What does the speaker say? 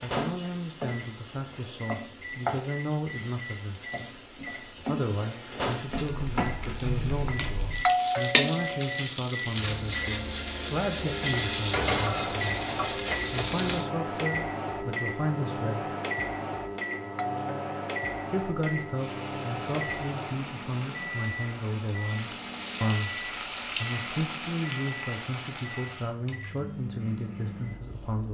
I cannot understand the de facto soul, because I know it must have been. Otherwise, I should feel convinced that there was no ritual, and if one occasion trod upon the other two, glad to see the soul of the last time. You'll find us rough, sir, but you'll find us ready. Here Pugatti stopped, and softly beat upon my hand a little while. And was principally used by country people traveling short intermediate distances upon the